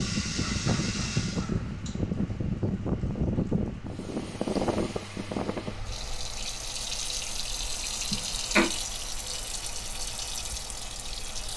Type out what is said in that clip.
(no speech)